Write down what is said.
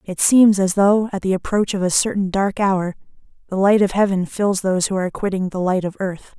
It seems as though, at the approach of a certain dark hour, the light of heaven fills those who are quitting the light of earth.